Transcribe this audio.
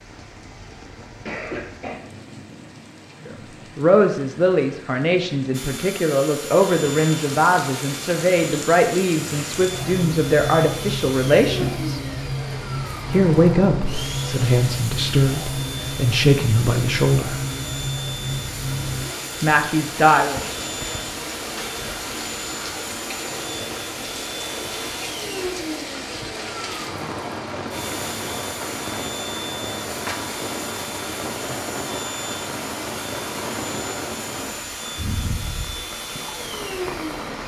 Roses, lilies, carnations in particular looked over the rims of vases and surveyed the bright leaves and swift dunes of their artificial relations. "Here, wake up," said Hansen, disturbed, and shaking her by the shoulder. Matthews died.